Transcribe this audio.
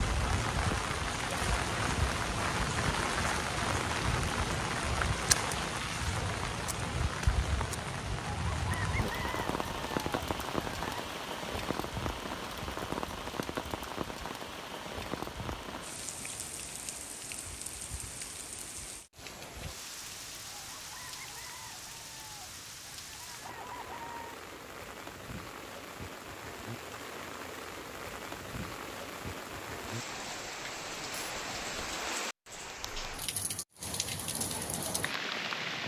(no speech)